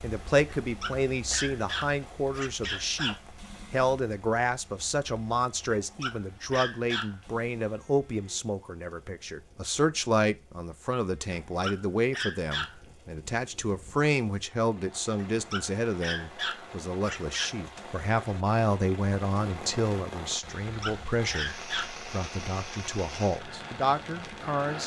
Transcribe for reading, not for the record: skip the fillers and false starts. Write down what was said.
In the plate could be plainly seen the hindquarters of the sheep, held in the grasp of such a monster as even the drug-laden brain of an opium smoker never pictured. A searchlight on the front of the tank lighted the way for them, and attached to a frame which held it some distance ahead of them was a luckless sheep. For half a mile they went on until a restrainable pressure brought the doctor to a halt. The doctor, Carnes,